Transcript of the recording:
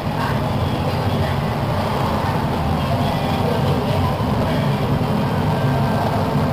(no speech)